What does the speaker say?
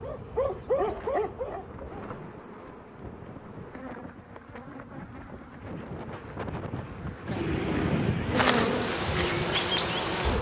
(no speech)